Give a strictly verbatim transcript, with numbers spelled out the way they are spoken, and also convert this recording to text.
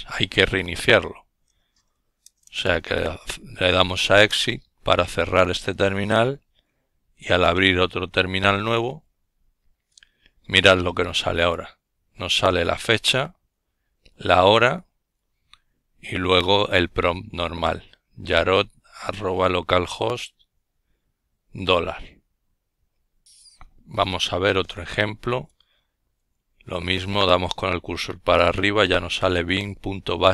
hay que reiniciarlo. O sea que le damos a Exit para cerrar este terminal y al abrir otro terminal nuevo, mirad lo que nos sale ahora. Nos sale la fecha, la hora y luego el prompt normal. Jarod arroba localhost dólar. Vamos a ver otro ejemplo. Lo mismo, damos con el cursor para arriba, ya nos sale bin punto bash